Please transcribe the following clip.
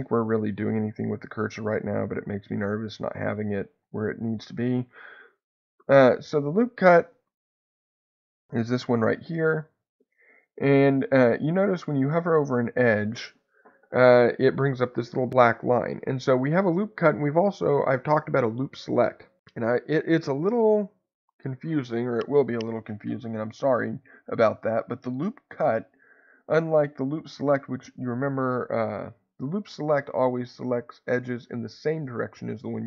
think we're really doing anything with the cursor right now, but it makes me nervous not having it where it needs to be. So the loop cut is this one right here. And you notice when you hover over an edge, it brings up this little black line. And so we have a loop cut, and I've talked about a loop select. And it's a little confusing, or it will be a little confusing, and I'm sorry about that. But the loop cut, unlike the loop select, which you remember, the loop select always selects edges in the same direction as the one